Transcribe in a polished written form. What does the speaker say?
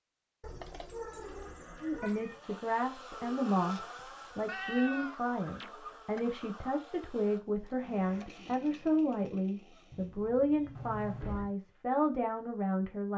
amidst the grass and the moss, like gleaming fire; and if she touched a twig with her hand ever so lightly, the brilliant fireflies fell down around her